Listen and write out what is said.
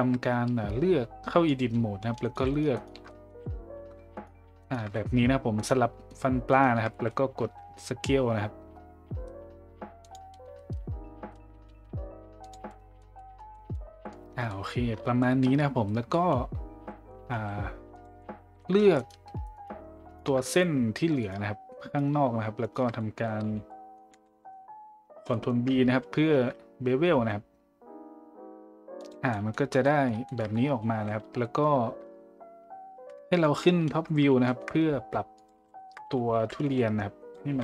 ทำการเลือกเข้า Edit Mode นะครับแล้วก็เลือกแบบนี้นะผมสลับฟันปลานะครับแล้วก็กด Scale นะครับโอเคประมาณนี้นะผมแล้วก็เลือกตัวเส้นที่เหลือนะครับข้างนอกนะครับแล้วก็ทำการ Ctrl B นะครับเพื่อ Bevel นะครับมันก็จะได้แบบนี้ออกมานะครับแล้วก็ให้เราขึ้น Top View นะครับเพื่อปรับตัวทุเรียนนะครับ